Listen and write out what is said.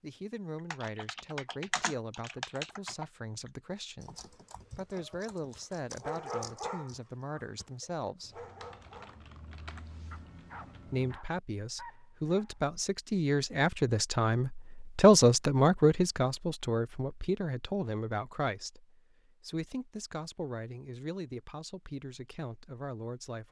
The heathen Roman writers tell a great deal about the dreadful sufferings of the Christians, but there's very little said about it on the tombs of the martyrs themselves. Named Papias, who lived about 60 years after this time, tells us that Mark wrote his gospel story from what Peter had told him about Christ. So we think this gospel writing is really the Apostle Peter's account of our Lord's life